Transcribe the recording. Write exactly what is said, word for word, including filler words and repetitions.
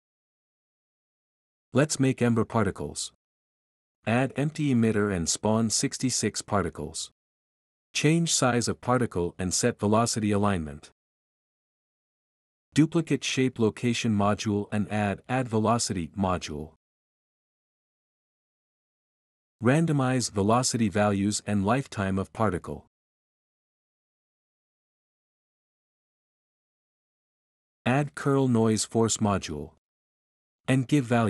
Let's make Ember particles. Add empty emitter and spawn sixty-six particles. Change size of particle and set velocity alignment. Duplicate shape location module and add add velocity module. Randomize velocity values and lifetime of particle. Add curl noise force module. And give value.